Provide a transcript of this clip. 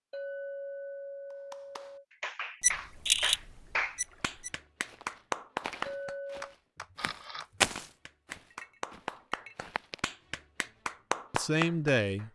Same day,